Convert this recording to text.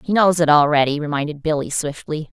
He knows it already, reminded Billy swiftly.